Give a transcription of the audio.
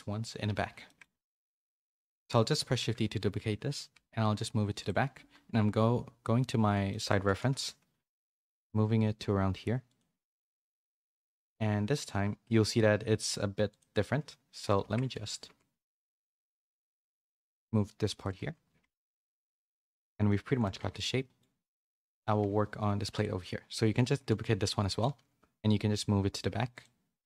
ones in the back. So I'll just press Shift D to duplicate this, and I'll just move it to the back. And I'm going to my side reference, moving it to around here. And this time you'll see that it's a bit different. So let me just move this part here. And we've pretty much got the shape. I will work on this plate over here. So you can just duplicate this one as well. And you can just move it to the back.